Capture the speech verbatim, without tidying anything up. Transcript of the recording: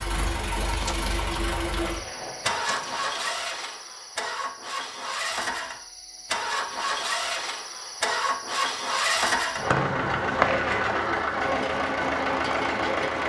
(no speech)